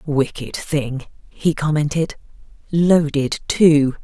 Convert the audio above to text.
"Wicked thing," he commented. "Loaded too."